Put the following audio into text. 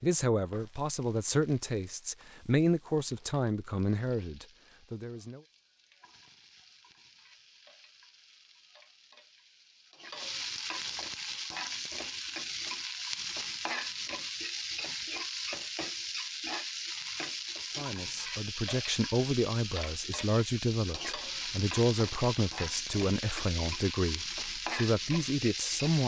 It is, however, possible that certain tastes may in the course of time become inherited, though there is no shyness, or the projection over the eyebrows, is largely developed, and the jaws are prognathous to an effrayant degree, so that these idiots somewhat